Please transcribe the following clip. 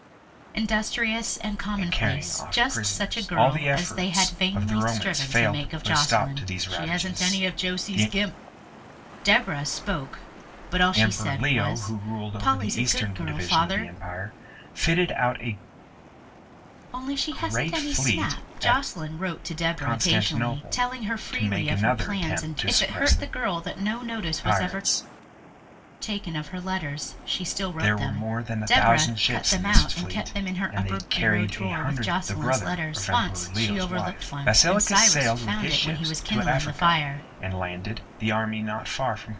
Industrious and commonplace, just such a girl as they had vainly striven to make of Jocelyn. She hasn't any of Josie's gimp. Deborah spoke, but all she said was, who ruled over Polly's the eastern division of the empire, fitted out a only she hasn't any snap. Jocelyn wrote to Deborah occasionally, telling her freely of her plans, and if it hurt the girl that no notice was ever taken of her letters, she still wrote them. There were more than 1,000 ships in this fleet, and kept them in her upper bureau drawer with Jocelyn's letters. Once she overlooked one, and Cyrus found it when he was kindling the fire, and landed the army not far from